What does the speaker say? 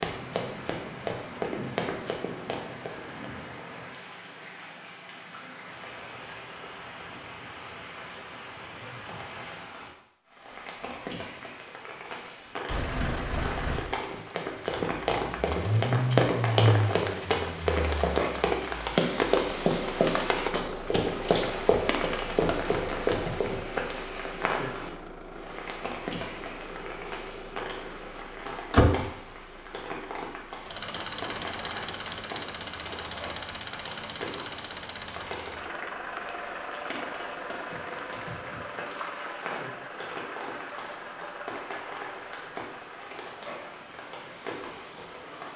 (no speech)